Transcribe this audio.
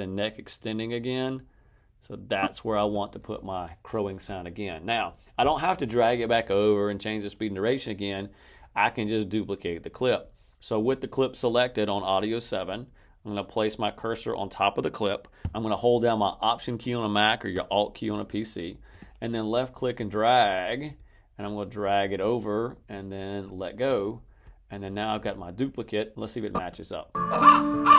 and neck extending again. So that's where I want to put my crowing sound again. Now, I don't have to drag it back over and change the speed and duration again. I can just duplicate the clip. So with the clip selected on Audio 7, I'm going to place my cursor on top of the clip. I'm going to hold down my Option key on a Mac or your Alt key on a PC, and then left click and drag, and I'm going to drag it over and then let go. And then now I've got my duplicate. Let's see if it matches up.